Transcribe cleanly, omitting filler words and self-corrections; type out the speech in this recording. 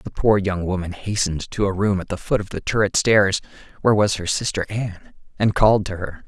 The poor young woman hastened to a room at the foot of the turret stairs, where was her sister Anne, and called to her.